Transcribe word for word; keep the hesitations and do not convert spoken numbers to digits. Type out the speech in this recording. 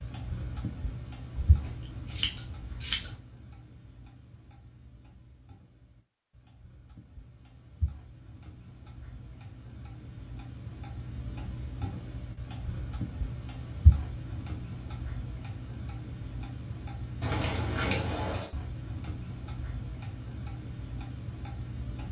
(no speech)